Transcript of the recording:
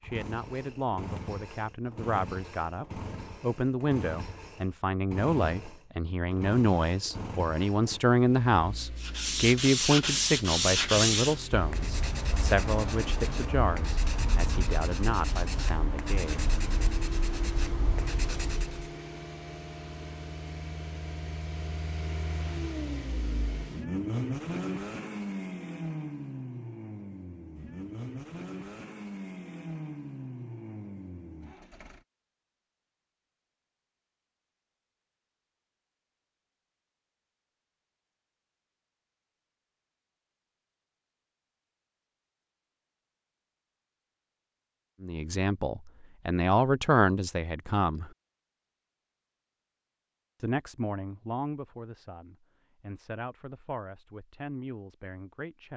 She had not waited long before the captain of the robbers got up, opened the window, and finding no light, and hearing no noise, or any one stirring in the house, gave the appointed signal by throwing little stones, several of which hit the jars, as he doubted not by the sound they gave. The example, and they all returned as they had come. The next morning, long before the sun, and set out for the forest with 10 mules bearing great chests